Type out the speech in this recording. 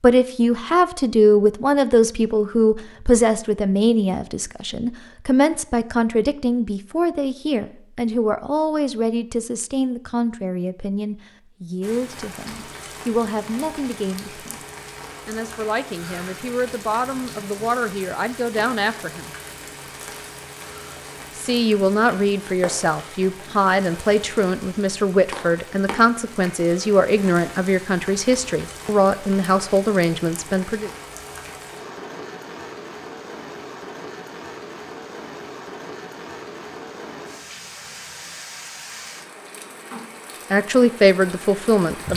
But if you have to do with one of those people who, possessed with a mania of discussion, commence by contradicting before they hear, and who are always ready to sustain the contrary opinion, yield to him. You will have nothing to gain with him. And as for liking him, if he were at the bottom of the water here, I'd go down after him. See, you will not read for yourself. You hide and play truant with Mr. Whitford, and the consequence is you are ignorant of your country's history, wrought in the household arrangements been produced. Actually favored the fulfillment of